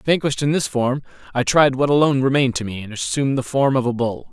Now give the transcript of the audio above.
Vanquished in this form, I tried what alone remained to me and assumed the form of a bull.